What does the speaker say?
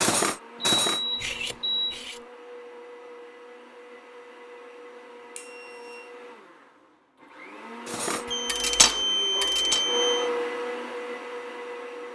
(no speech)